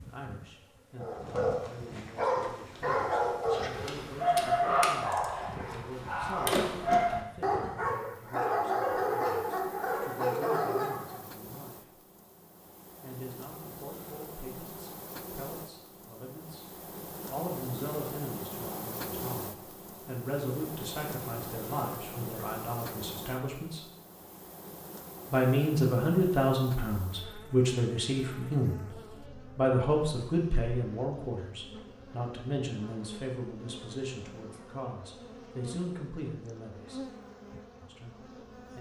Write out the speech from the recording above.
Irish. And is not forceful agents, pellets, malignants, all of them zealous enemies to our Lord's knowledge, and resolute to sacrifice their lives for their idolatrous establishments? By means of £100,000, which they received from England, by the hopes of good pay and warm quarters, not to mention men's favorable disposition toward the cause, they soon completed their levies.